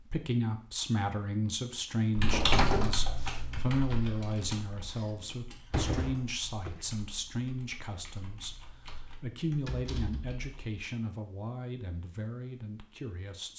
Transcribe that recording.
picking up smatterings of strange tongues, familiarizing ourselves with strange sights and strange customs, accumulating an education of a wide and varied and curious